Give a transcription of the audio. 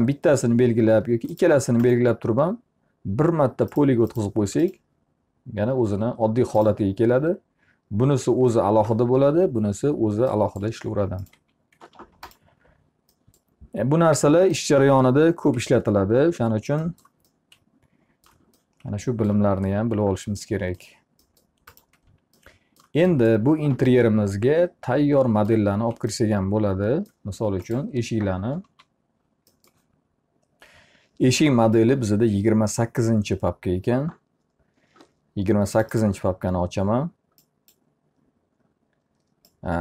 bittasini belgilab yoki ikkalasini belgilab turib ham bir marta poliga o'tkazib qo'ysak, yana o'zini oddiy holatiga keladi. Bunisi o'zi alohida bo'ladi, bunisi o'zi alohida ishlayveradi. Bu narsalar ish jarayonida ko'p ishlatiladi. O'shaning uchun mana shu bilimlarni ham bilib olishimiz kerak. Endi bu interyerimizga tayyor modellarni olib kirsak ham bo'ladi. Misol uchun eshiklarni. Eshik modeli bizda 28-papka ekan. 28-papkani ochaman.